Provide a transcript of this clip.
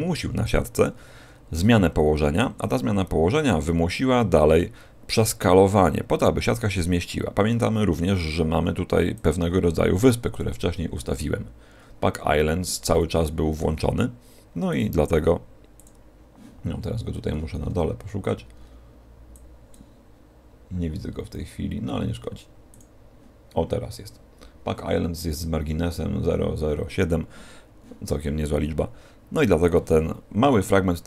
wymusił na siatce zmianę położenia, a ta zmiana położenia wymusiła dalej przeskalowanie, po to, aby siatka się zmieściła. Pamiętamy również, że mamy tutaj pewnego rodzaju wyspy, które wcześniej ustawiłem. Pack Islands cały czas był włączony, no i dlatego, no teraz go tutaj muszę na dole poszukać. Nie widzę go w tej chwili, no ale nie szkodzi. O, teraz jest. Pack Islands jest z marginesem 0,07, całkiem niezła liczba. No i dlatego ten mały fragment